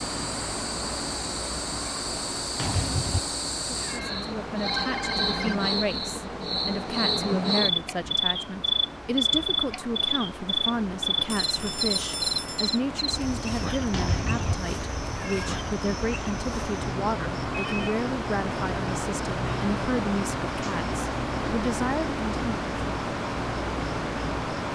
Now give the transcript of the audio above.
Persons who have been attached to the feline race, and of cats who have inherited such attachment. It is difficult to account for the fondness of cats for fish, as nature seems to have given them an appetite, which, with their great antipathy to water, they can rarely gratify unassisted, and have heard the music of cats, would desire to continue.